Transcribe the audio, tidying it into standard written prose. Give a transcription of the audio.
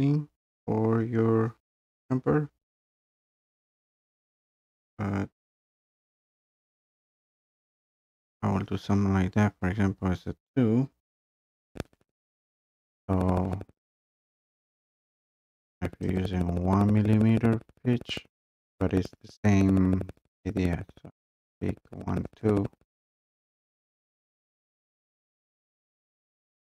for your temper, but I will do something like that. For example, as a 2. So if you're using 1 millimeter pitch, but it's the same idea. So pick 1, 2.